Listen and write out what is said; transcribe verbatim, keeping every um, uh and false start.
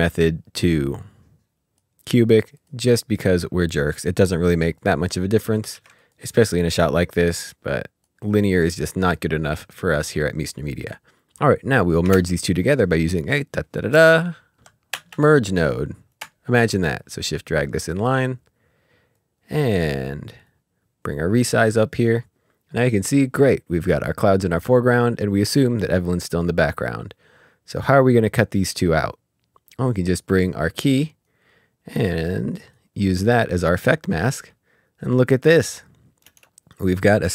method to cubic just because we're jerks. It doesn't really make that much of a difference, especially in a shot like this, but linear is just not good enough for us here at Meissner Media. All right, now we will merge these two together by using a da da da da merge node. Imagine that. So shift drag this in line and bring our resize up here. Now you can see, great, we've got our clouds in our foreground and we assume that Evelyn's still in the background. So how are we going to cut these two out? Well, we can just bring our key and use that as our effect mask. And look at this. We've got a